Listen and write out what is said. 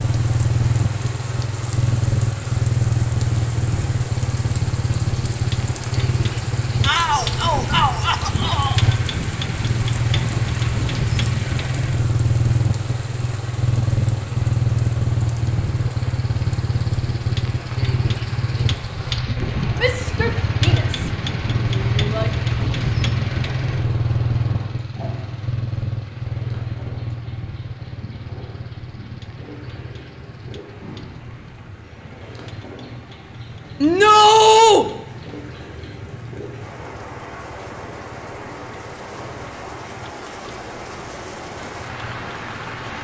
No!